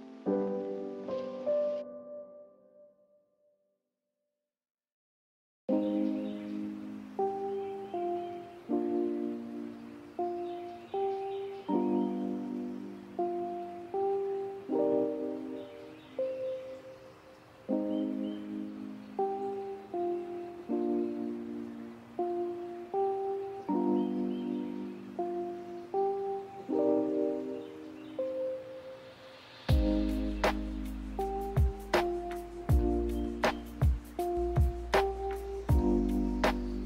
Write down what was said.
(no speech)